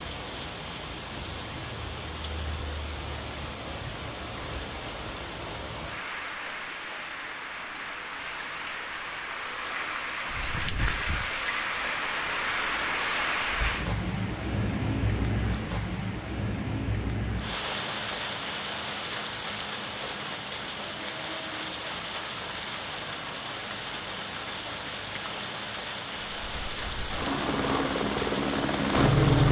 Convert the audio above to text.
(no speech)